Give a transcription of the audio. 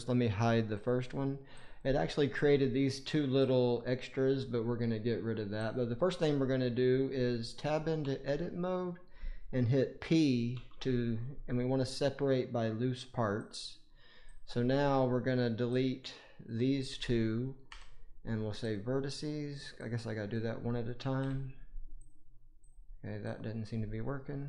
let me hide the first one. It actually created these two little extras, but we're going to get rid of that. But the first thing we're going to do is tab into edit mode and hit P and we want to separate by loose parts. So now we're going to delete these two and we'll say vertices. I guess I got to do that one at a time. Okay, that didn't seem to be working.